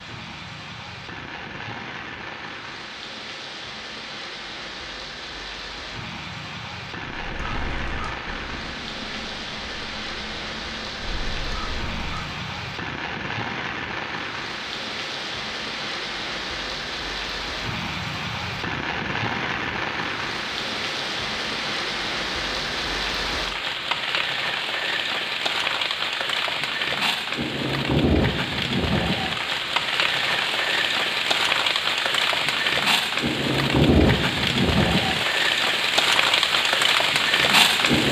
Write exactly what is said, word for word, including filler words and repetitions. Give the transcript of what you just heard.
(no speech)